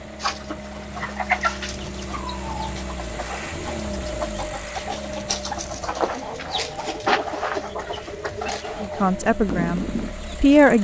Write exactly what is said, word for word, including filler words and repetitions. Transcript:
Kant's epigram. Pierre